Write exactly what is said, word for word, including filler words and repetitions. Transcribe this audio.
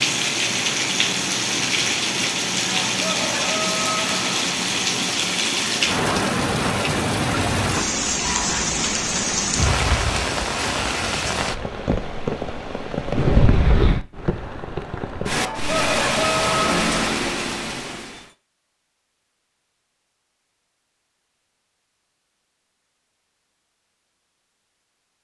(no speech)